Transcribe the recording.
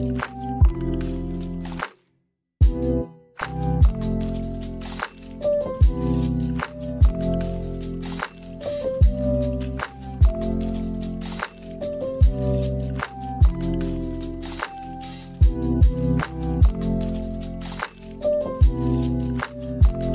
(no speech)